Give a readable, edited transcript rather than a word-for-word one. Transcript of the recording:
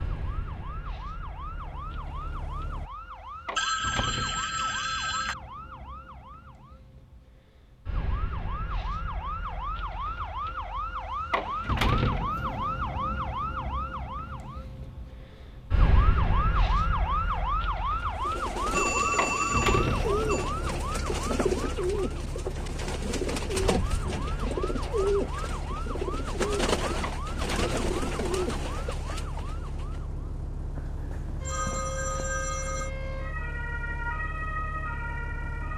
(no speech)